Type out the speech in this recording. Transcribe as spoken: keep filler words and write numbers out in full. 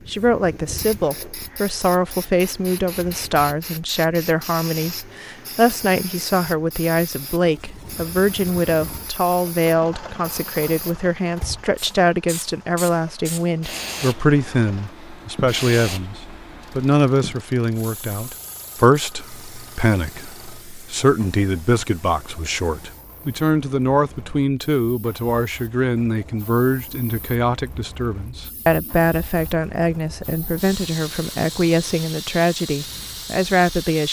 She wrote like the Sibyl. Her sorrowful face moved over the stars and shattered their harmonies. Last night he saw her with the eyes of Blake, a virgin widow, tall, veiled, consecrated, with her hands stretched out against an everlasting wind. We're pretty thin, especially Evans, but none of us are feeling worked out. First, panic. Certainty that Biscuit Box was short. We turned to the north between two, but to our chagrin they converged into chaotic disturbance. It had a bad effect on Agnes and prevented her from acquiescing in the tragedy as rapidly as